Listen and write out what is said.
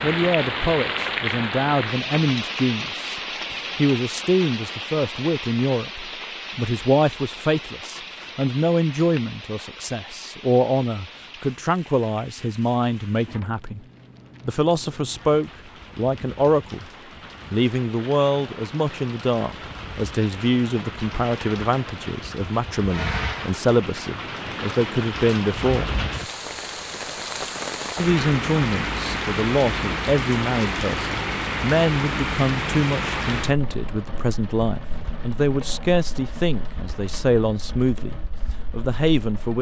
Molière the poet was endowed with an eminent genius. He was esteemed as the first wit in Europe, but his wife was faithless, and no enjoyment or success or honor could tranquilize his mind and make him happy. The philosopher spoke like an oracle, leaving the world as much in the dark as to his views of the comparative advantages of matrimony and celibacy as they could have been before. These enjoyments were the lot of every married person. Men would become too much contented with the present life, and they would scarcely think, as they sail on smoothly, of the haven for